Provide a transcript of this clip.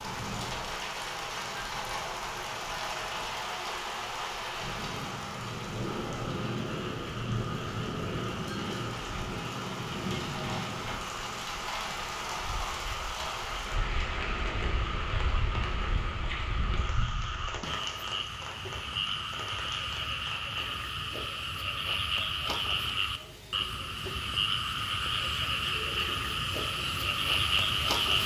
(no speech)